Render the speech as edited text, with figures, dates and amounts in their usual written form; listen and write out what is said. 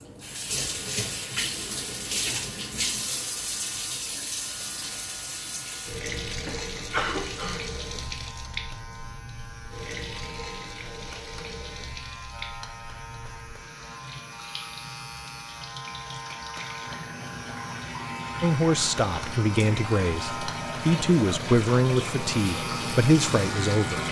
The horse stopped and began to graze. He too was quivering with fatigue, but his fright was over.